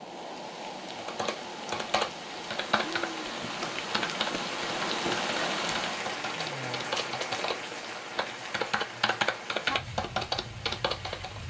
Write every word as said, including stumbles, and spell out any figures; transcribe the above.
(no speech)